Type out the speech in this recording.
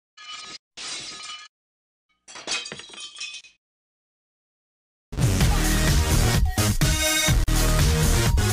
(no speech)